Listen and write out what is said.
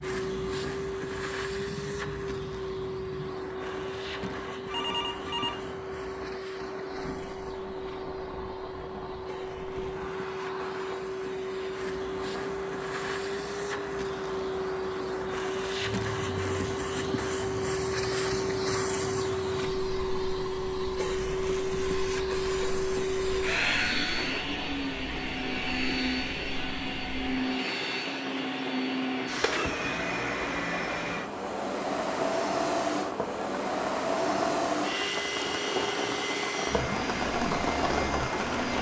(no speech)